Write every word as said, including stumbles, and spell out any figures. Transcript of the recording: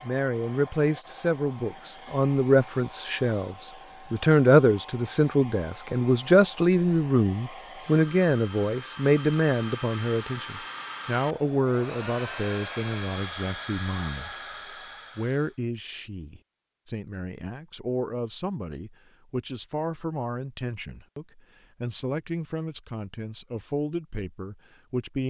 Marian replaced several books on the reference shelves, returned others to the central desk, and was just leaving the room when again a voice made demand upon her attention. "Now a word about affairs that are not exactly mine. Where is she? Saint Mary Axe, or of somebody, which is far from our intention," and selecting from its contents a folded paper, which being